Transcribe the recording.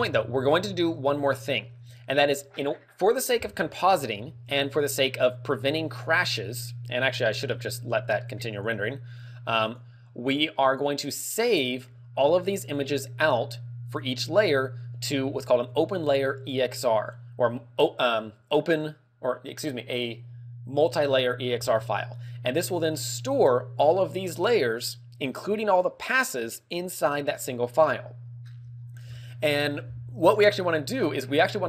Though, we're going to do one more thing, and that is, for the sake of compositing and for the sake of preventing crashes, and actually I should have just let that continue rendering, we are going to save all of these images out for each layer to what's called an open layer EXR, or a multi-layer EXR file. And this will then store all of these layers, including all the passes, inside that single file. And what we actually want to do is we actually want